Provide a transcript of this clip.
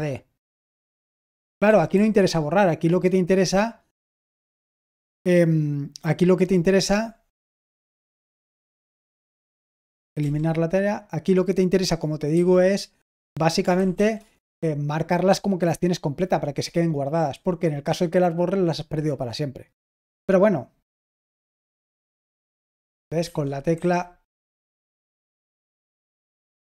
Claro, aquí no interesa borrar, aquí lo que te interesa... eliminar la tarea. Aquí lo que te interesa, como te digo, es básicamente marcarlas como que las tienes completas para que se queden guardadas, porque en el caso de que las borres las has perdido para siempre. Pero bueno, ¿ves? Con la tecla